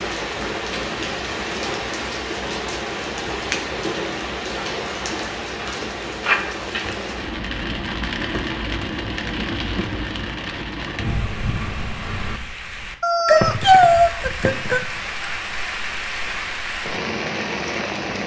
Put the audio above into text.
(no speech)